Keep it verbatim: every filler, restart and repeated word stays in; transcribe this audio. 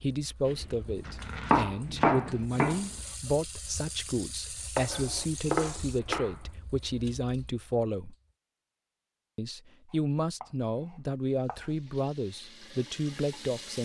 He disposed of it, and with the money bought such goods as were suitable to the trade which he designed to follow. You must know that we are three brothers, the two black dogs, and